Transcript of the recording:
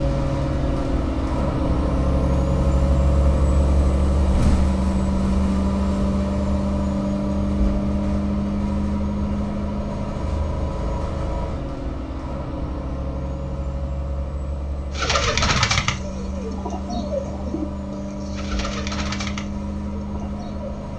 (no speech)